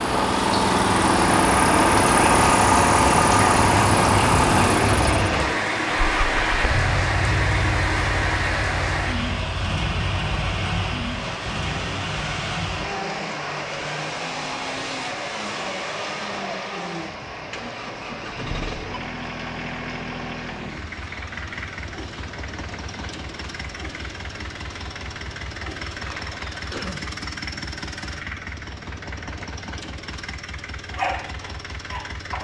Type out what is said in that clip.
(no speech)